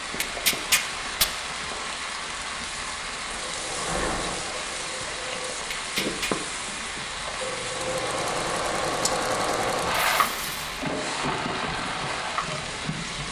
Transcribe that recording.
(no speech)